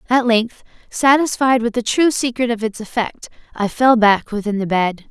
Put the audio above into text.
At length, satisfied with the true secret of its effect, I fell back within the bed.